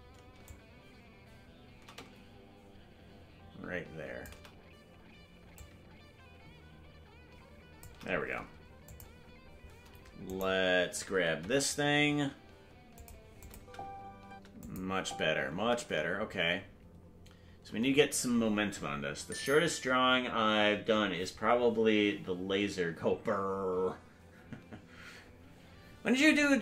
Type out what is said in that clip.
Right there. There we go. Let's grab this thing. Much better, much better. Okay. So we need to get some momentum on this. The shortest drawing I've done is probably the laser go brrr. When did you do